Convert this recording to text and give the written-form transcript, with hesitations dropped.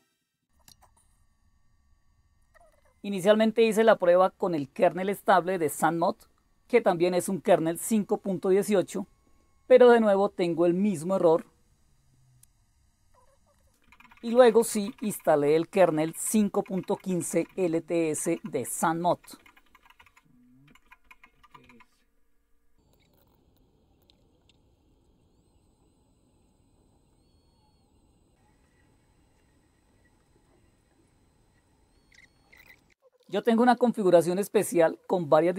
Inicialmente hice la prueba con el kernel estable de SunMod, que también es un kernel 5.18, pero de nuevo tengo el mismo error. Y luego sí instalé el kernel 5.15 LTS de SunMod. Yo tengo una configuración especial con varias